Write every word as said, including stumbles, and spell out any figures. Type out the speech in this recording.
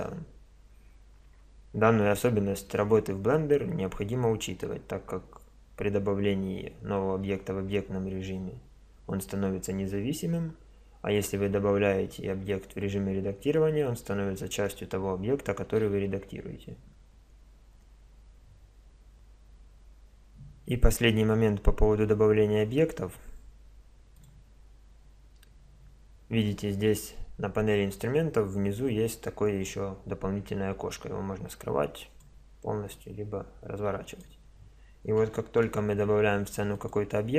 Данную особенность работы в Blender необходимо учитывать, так как при добавлении нового объекта в объектном режиме он становится независимым, а если вы добавляете объект в режиме редактирования, он становится частью того объекта, который вы редактируете. И последний момент по поводу добавления объектов. Видите, здесь на панели инструментов внизу есть такое еще дополнительное окошко. Его можно скрывать полностью, либо разворачивать. И вот как только мы добавляем в сцену какой-то объект,